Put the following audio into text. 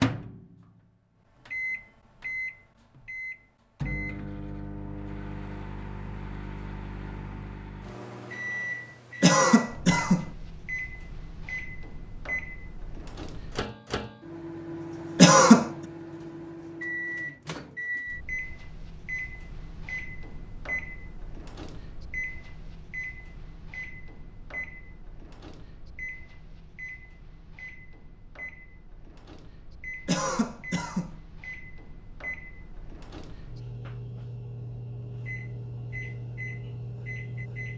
(no speech)